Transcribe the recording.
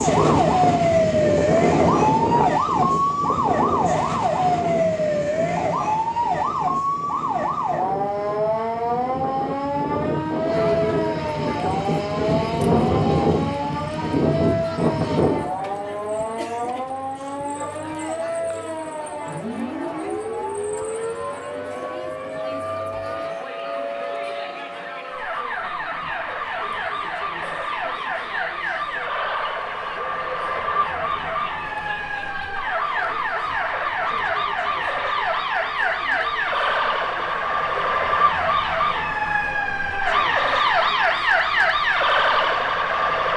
(no speech)